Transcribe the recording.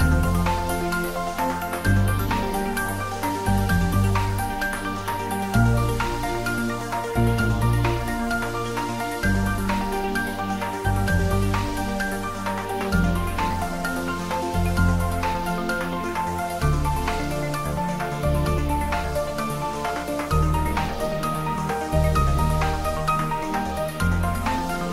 (no speech)